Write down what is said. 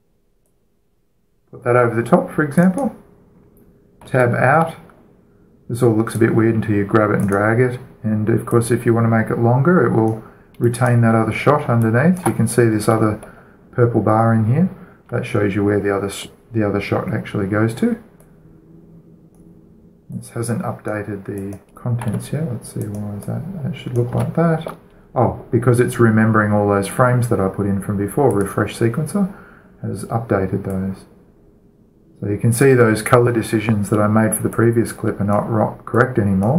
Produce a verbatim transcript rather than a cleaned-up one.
Put that over the top, for example. Tab out. This all looks a bit weird until you grab it and drag it. And of course, if you want to make it longer, it will retain that other shot underneath. You can see this other purple bar in here. That shows you where the other the other shot actually goes to. This hasn't updated the contents yet. Let's see, why is that? It should look like that. Oh, because it's remembering all those frames that I put in from before. Refresh Sequencer has updated those. So you can see those color decisions that I made for the previous clip are not correct anymore.